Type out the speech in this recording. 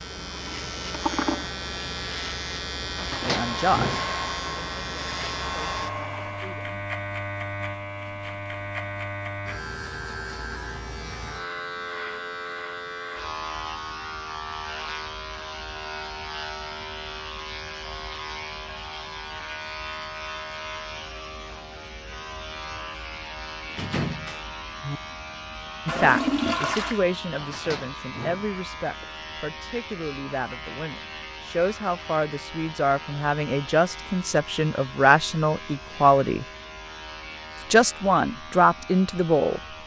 Hey, I'm Josh. And I'm Eden. In fact, the situation of the servants in every respect, particularly that of the women, shows how far the Swedes are from having a just conception of rational equality. Just one dropped into the bowl.